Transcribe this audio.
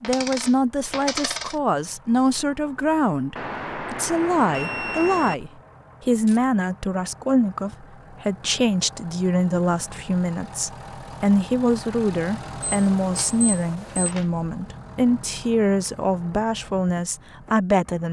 There was not the slightest cause, no sort of ground. It's a lie, a lie. His manner to Raskolnikov had changed during the last few minutes, and he was ruder and more sneering every moment. In tears of bashfulness, I better than